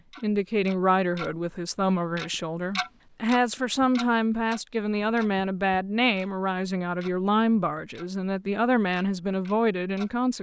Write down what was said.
indicating Riderhood with his thumb over his shoulder, has for some time past given the other man a bad name arising out of your lime barges, and that the other man has been avoided in consequence.